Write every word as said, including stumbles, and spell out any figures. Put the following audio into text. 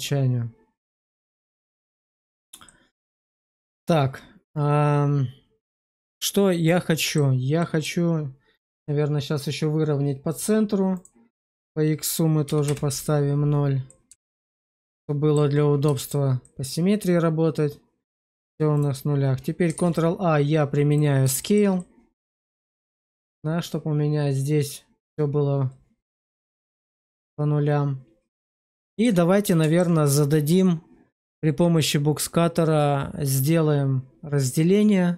cieniu. Так, эм, что я хочу? Я хочу, наверное, сейчас еще выровнять по центру. По X мы тоже поставим ноль. Чтобы было для удобства по симметрии работать. Все у нас в нулях. Теперь контрол-А я применяю Scale. Да, чтобы у меня здесь все было по нулям. И давайте, наверное, зададим при помощи букскаттера, сделаем разделение.